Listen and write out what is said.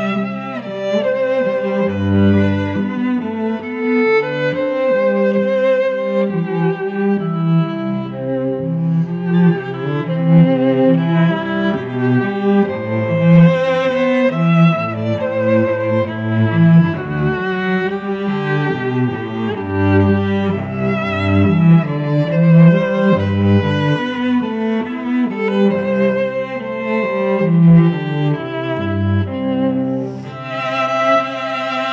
(no speech)